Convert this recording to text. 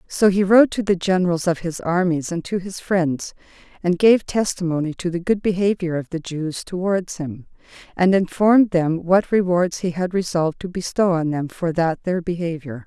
So he wrote to the generals of his armies and to his friends, and gave testimony to the good behavior of the Jews towards him, and informed them what rewards he had resolved to bestow on them for that their behavior.